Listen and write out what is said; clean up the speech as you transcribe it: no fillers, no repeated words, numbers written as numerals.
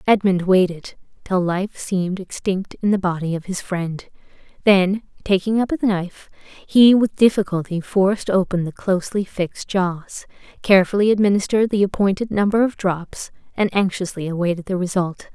Edmund waited till life seemed extinct in the body of his friend. Then, taking up a knife, he with difficulty forced open the closely fixed jaws, carefully administered the appointed number of drops, and anxiously awaited the result.